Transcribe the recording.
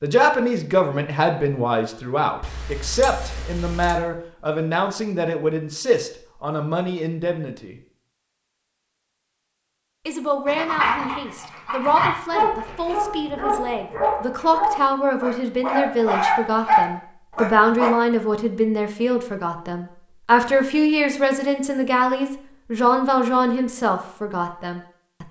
The Japanese government had been wise throughout, except in the matter of announcing that it would insist on a money indemnity. Isabeau ran out in haste. The robber fled at the full speed of his leg. The clock tower of what had been their village forgot them. The boundary line of what had been their field forgot them. After a few years' residence in the galleys, Jean Valjean himself forgot them.